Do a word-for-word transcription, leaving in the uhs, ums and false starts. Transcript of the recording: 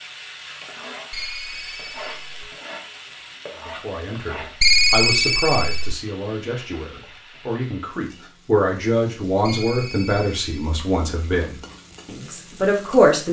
Before I entered, I was surprised to see a large estuary, or even creek, where I judged Wandsworth and Battersea must once have been. But of course, the